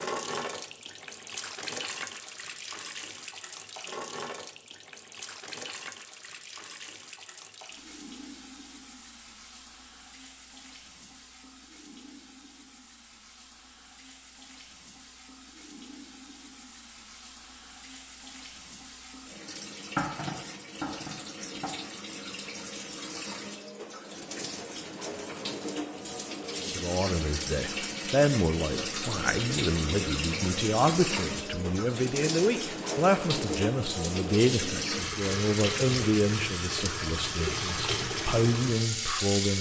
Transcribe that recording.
Then more like, why, you're in the middle of duty arbitrary between you every day in the week. Left Mr. Jennison on the day detectives going over every inch of the circular staircase, pounding, probing,